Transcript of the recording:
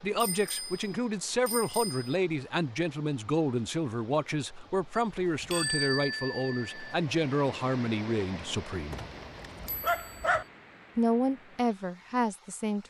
The objects, which included several hundred ladies' and gentlemen's gold and silver watches, were promptly restored to their rightful owners, and general harmony reigned supreme. No one ever has the same